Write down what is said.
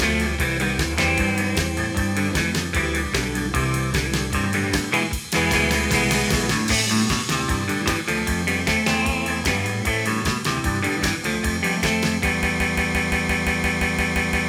(no speech)